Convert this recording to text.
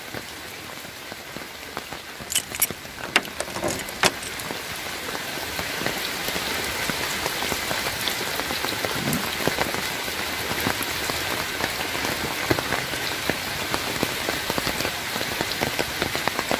(no speech)